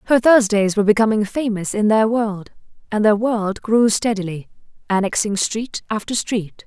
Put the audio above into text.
Her Thursdays were becoming famous in their world, and their world grew steadily, annexing street after street.